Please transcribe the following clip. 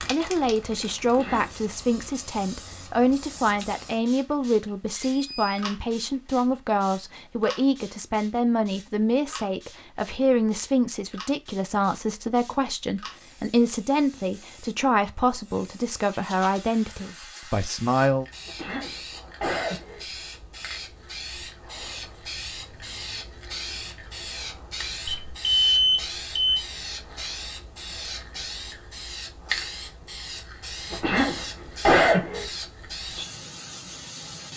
A little later she strolled back to the Sphinx's tent, only to find that amiable Riddle besieged by an impatient throng of girls who were eager to spend their money for the mere sake of hearing the Sphinx's ridiculous answers to their questions, and incidentally to try if possible to discover her identity. By smile.